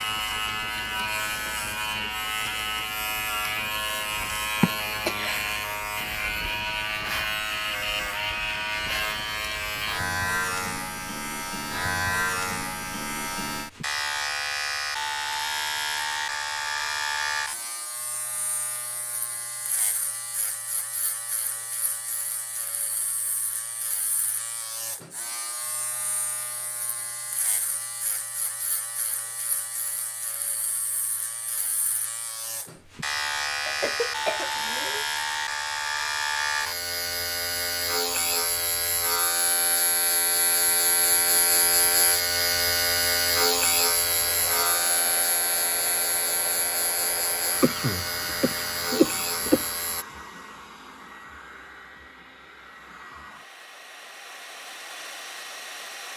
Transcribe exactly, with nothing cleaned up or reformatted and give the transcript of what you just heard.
(no speech)